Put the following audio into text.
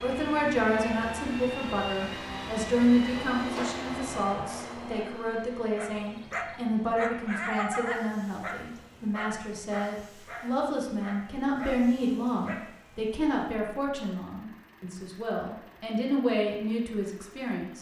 Earthenware jars are not suitable for butter, as during the decomposition of the salts, they corrode the glazing, and the butter becomes rancid and unhealthy. The master said, "Loveless men cannot bear need long. They cannot bear fortune long," Prince's will, and in a way new to his experience.